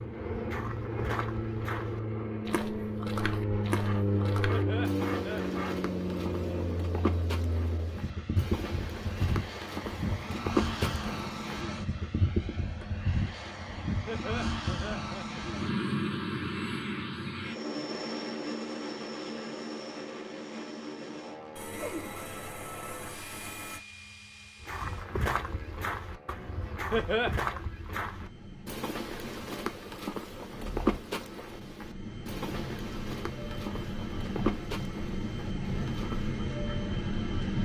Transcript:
(no speech)